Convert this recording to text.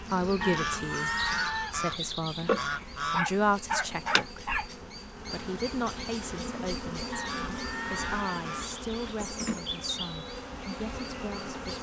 "I will give it to you," said his father, and drew out his cheque-book. But he did not hasten to open it. His eyes still rested on his son, and yet his grasp was